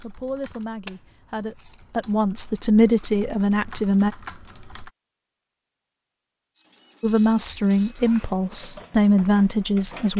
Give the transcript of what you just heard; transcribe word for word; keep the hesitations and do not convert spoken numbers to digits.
For poor little Maggie had at once the timidity of an active overmastering impulse, the same advantages as